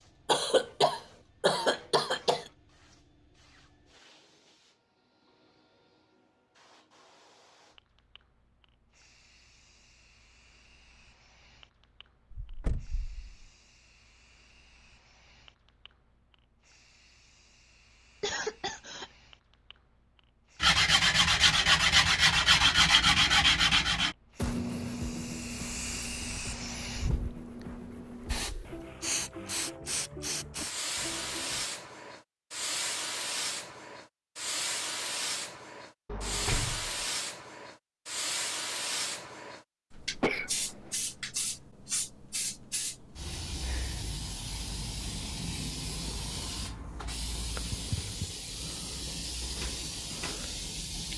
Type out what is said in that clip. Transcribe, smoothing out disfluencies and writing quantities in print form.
(no speech)